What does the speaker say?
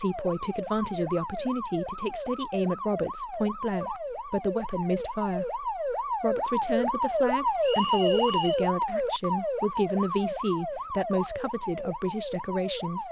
Sepoy took advantage of the opportunity to take steady aim at Roberts point blank, but the weapon missed fire. Roberts returned with the flag, and for reward of his gallant action was given the VC, that most coveted of British decorations.